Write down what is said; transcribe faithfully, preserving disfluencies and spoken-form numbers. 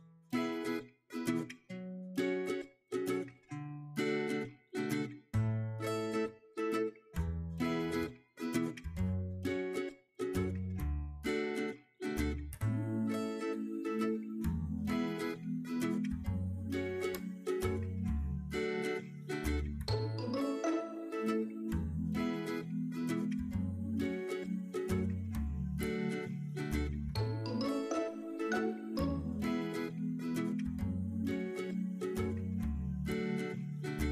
(no speech)